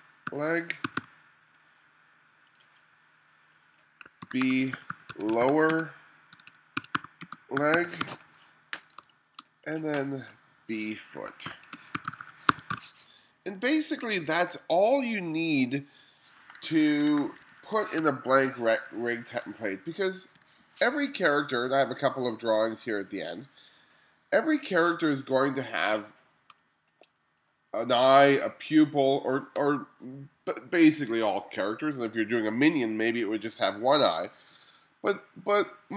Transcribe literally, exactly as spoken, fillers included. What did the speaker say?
leg be lower leg, and then B foot. And basically that's all you need to put in a blank rig template, because every character, and I have a couple of drawings here at the end, every character is going to have an eye, a pupil, or, or basically all characters, and if you're doing a minion, maybe it would just have one eye. But, but